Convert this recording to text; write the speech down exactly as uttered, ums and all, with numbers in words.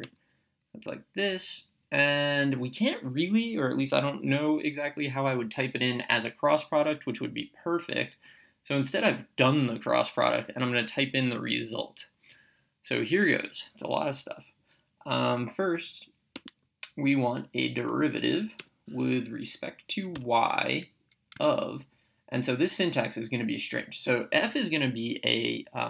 It's like this, and we can't really, or at least I don't know exactly how I would type it in as a cross product, which would be perfect. So instead I've done the cross product, and I'm going to type in the result. So here goes. It's a lot of stuff. Um, first, we want a derivative with respect to y of, and so this syntax is going to be strange. So f is going to be a, uh,